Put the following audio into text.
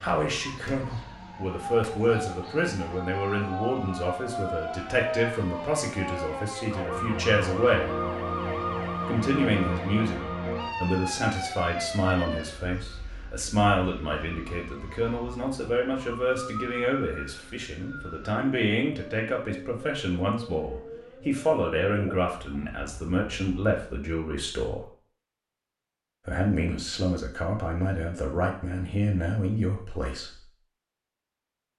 How is she, Colonel? Were the first words of the prisoner when they were in the warden's office with a detective from the prosecutor's office seated a few chairs away. Continuing his musing, and with a satisfied smile on his face, a smile that might indicate that the Colonel was not so very much averse to giving over his fishing for the time being to take up his profession once more, he followed Aaron Grafton as the merchant left the jewelry store. If I hadn't been as slow as a carp, I might have the right man here now in your place.